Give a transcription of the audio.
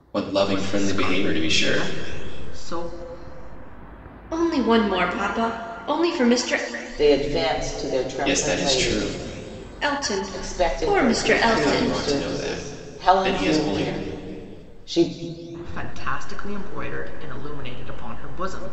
What loving, friendly behavior, to be sure. So? Only one more, Papa. Only for Mr. They advanced to their triumphant Yes, that is true. Elton. Poor Mr. Elton. You want to know that. Then he is only... She fantastically embroidered and illuminated upon her bosom